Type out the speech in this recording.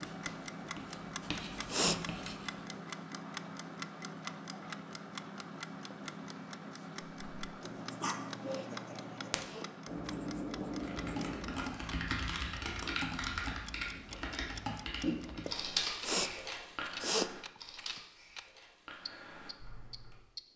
(no speech)